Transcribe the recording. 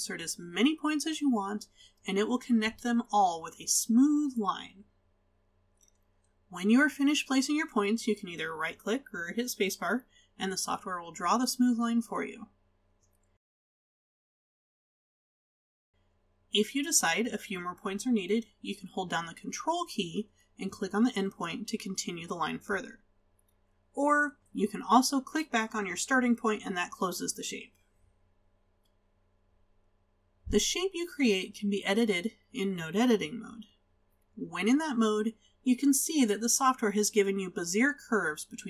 Insert as many points as you want, and it will connect them all with a smooth line. When you are finished placing your points, you can either right-click or hit spacebar, and the software will draw the smooth line for you. If you decide a few more points are needed, you can hold down the Control key and click on the endpoint to continue the line further. Or you can also click back on your starting point and that closes the shape. The shape you create can be edited in node editing mode. When in that mode, you can see that the software has given you Bezier curves between